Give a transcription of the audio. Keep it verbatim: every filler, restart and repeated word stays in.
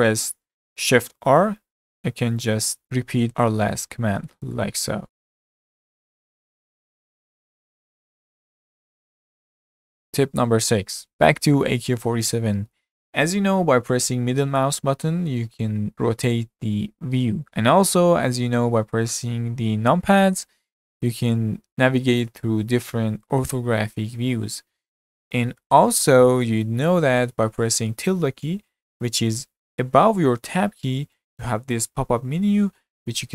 press Shift R, I can just repeat our last command like so. Tip number six, back to A K forty-seven. As you know, by pressing middle mouse button, you can rotate the view. And also, as you know, by pressing the numpads, you can navigate through different orthographic views. And also, you know that by pressing tilde key, which is above your tab key, you have this pop-up menu, which you can